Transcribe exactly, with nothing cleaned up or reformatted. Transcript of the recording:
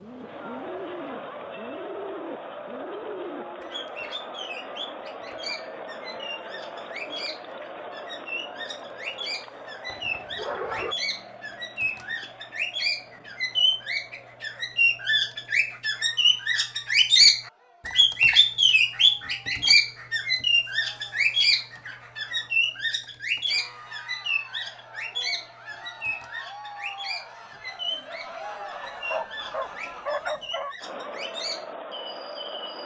(no speech)